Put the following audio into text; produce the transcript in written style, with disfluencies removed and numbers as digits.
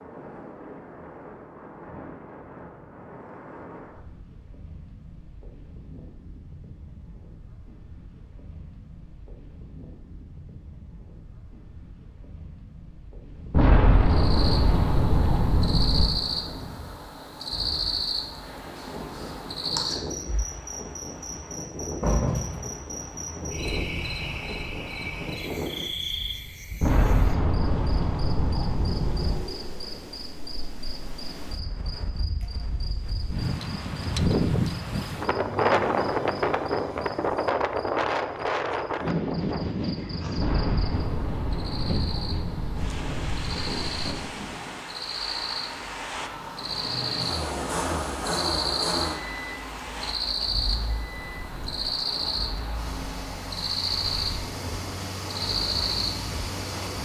(no speech)